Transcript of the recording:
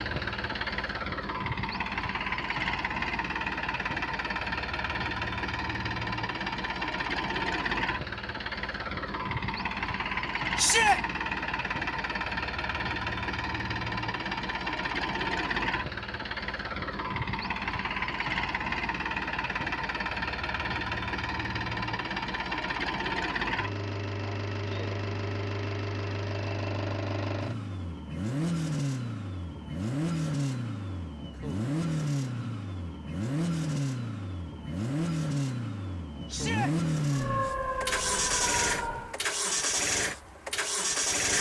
(no speech)